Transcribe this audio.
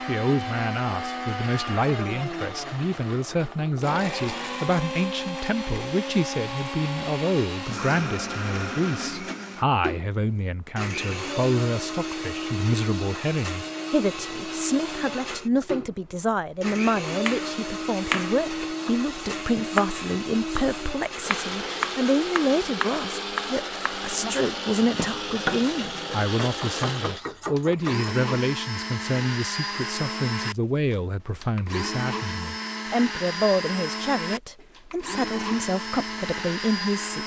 The old man asked with the most lively interest, and even with a certain anxiety, about an ancient temple, which he said had been of old the grandest in all Greece. "I have only encountered vulgar stockfish and miserable herrings." Hitherto Smith had left nothing to be desired in the manner in which he performed his work. He looked at Prince Vasíli in perplexity, and only later grasped that a stroke was an attack of gloom. "I will not dissemble. Already his revelations concerning the secret sufferings of the whale had profoundly saddened me." Emperor boarding his chariot and settled himself comfortably in his seat.